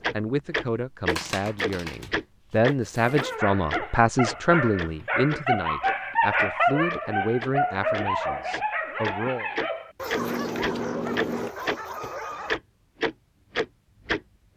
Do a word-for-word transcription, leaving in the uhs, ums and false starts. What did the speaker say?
and with the coda comes sad yearning. Then the savage drama passes tremblingly into the night after fluid and wavering affirmations. A roar.